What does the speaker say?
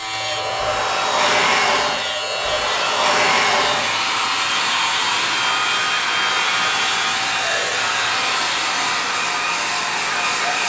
(no speech)